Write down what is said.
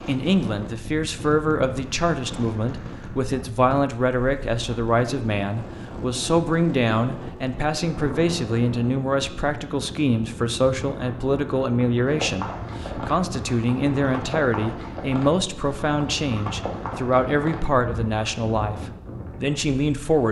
In England, the fierce fervor of the Chartist movement, with its violent rhetoric as to the rights of man, was sobering down and passing pervasively into numerous practical schemes for social and political amelioration, constituting in their entirety a most profound change throughout every part of the national life. Then she leaned forward